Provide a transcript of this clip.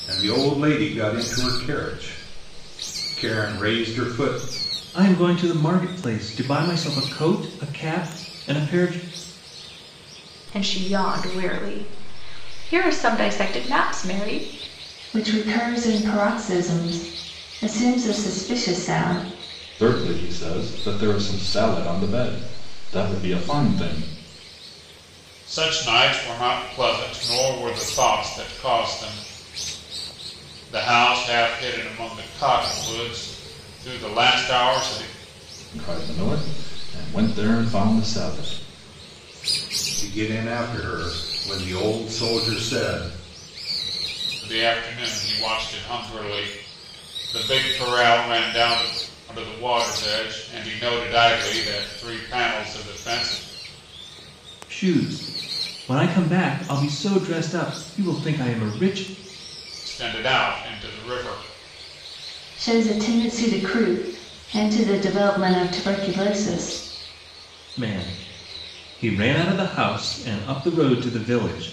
and the old lady got into her carriage. Karen raised her foot. "I am going to the marketplace to buy myself a coat, a cap, and a pair of..." And she yawned wearily. "Here are some dissected maps, Mary." "Which recurs in paroxysms, assumes a suspicious sound." "Thirdly, he says that there is some salad on the bed. That would be a fun thing." Such nights were not pleasant, nor were the thoughts that caused them. The house, half hidden among the cottonwoods, through the last hours of the... cried the miller, and went there and found the salad. To get in after her, when the old soldier said... For the afternoon he watched it hungrily. The big corral ran down under the water's edge, and he noted idly that 3 panels of the fence... Shoes. When I come back, I'll be so dressed up, you will think I am a rich... extended out into the river. Shows a tendency to croup and to the development of tuberculosis. Man. He ran out of the house and up the road to the village.